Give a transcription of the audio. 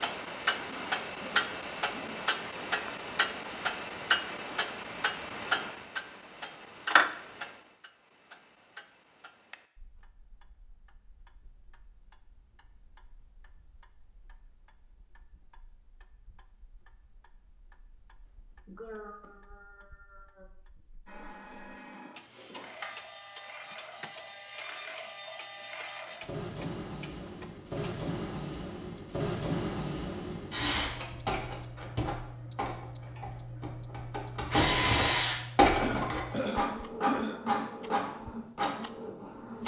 Grrr.